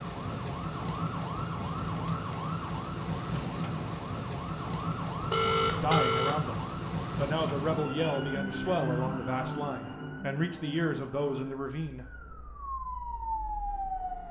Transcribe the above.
dying around them. But now the rebel yell began to swell along the vast line, and reach the ears of those in the ravine.